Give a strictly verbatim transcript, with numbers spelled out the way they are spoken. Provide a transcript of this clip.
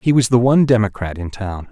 He was the one Democrat in town.